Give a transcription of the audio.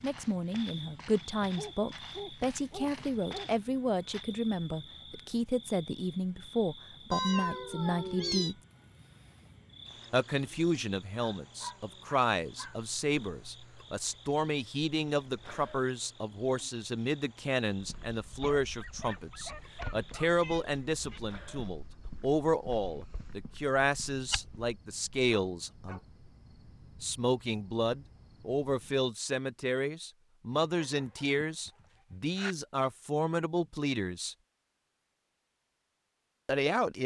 Next morning, in her Good Times book, Betty carefully wrote every word she could remember that Keith had said the evening before about knights and knightly deeds. A confusion of helmets, of cries, of sabers, a stormy heating of the cruppers of horses amid the cannons and the flourish of trumpets, a terrible and disciplined tumult. Over all, the cuirasses like the scales on smoking blood, overfilled cemeteries, mothers in tears. These are formidable pleaders. Study out